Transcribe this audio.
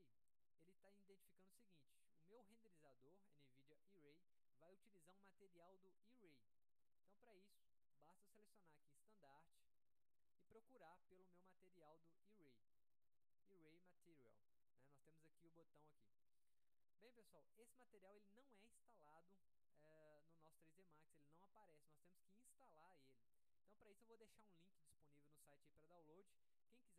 ele está identificando o seguinte: o meu renderizador NVIDIA E-Ray vai utilizar um material do E-Ray. Então, para isso, basta eu selecionar aqui Standard e procurar pelo meu material do E-Ray. E-Ray Material, né? Nós temos aqui o botão aqui. Bem, pessoal, esse material ele não é instalado no nosso 3D Max, ele não aparece, nós temos que instalar ele. Então, para isso eu vou deixar um link disponível no site para download. Quem quiser